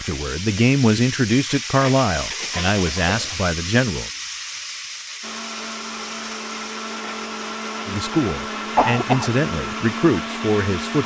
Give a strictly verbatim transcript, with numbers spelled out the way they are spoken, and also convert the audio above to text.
Afterward, the game was introduced at Carlisle, and I was asked by the general of the school, and incidentally, recruits for his football